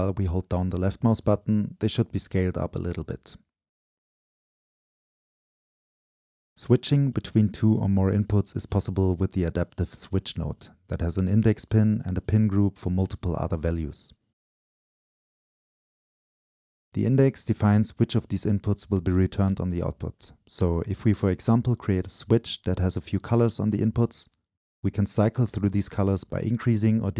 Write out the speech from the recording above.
While we hold down the left mouse button, they should be scaled up a little bit. Switching between 2 or more inputs is possible with the adaptive switch node that has an index pin and a pin group for multiple other values. The index defines which of these inputs will be returned on the output. So if we, for example, create a switch that has a few colors on the inputs, we can cycle through these colors by increasing or